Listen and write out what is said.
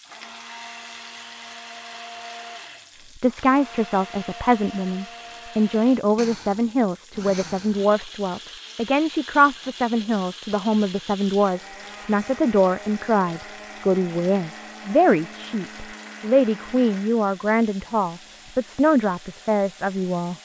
disguised herself as a peasant woman, and journeyed over the 7 hills to where the 7 dwarfs dwelt. Again she crossed the 7 hills to the home of the 7 dwarfs, knocked at the door, and cried, "Go to where?" "Very cheap. Lady Queen, you are grand and tall, but Snowdrop is fairest of you all."